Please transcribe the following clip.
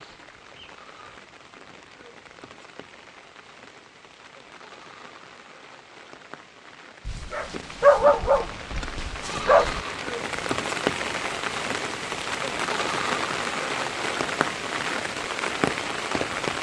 (no speech)